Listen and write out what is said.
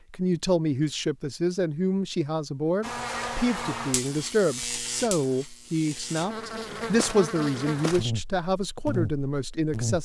Can you tell me whose ship this is and whom she has aboard? Peeved at being disturbed. So, he snapped, this was the reason you wished to have us quartered in the most inaccessible